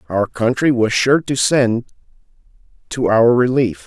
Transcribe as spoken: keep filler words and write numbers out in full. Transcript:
our country was sure to send to our relief.